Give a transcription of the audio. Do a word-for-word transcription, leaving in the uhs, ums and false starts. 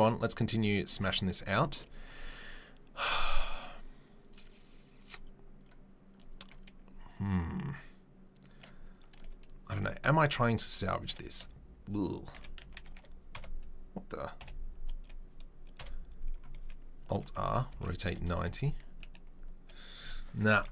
on, let's continue smashing this out. Hmm. I don't know. Am I trying to salvage this? Ugh. What the? Alt R, rotate ninety. Nah,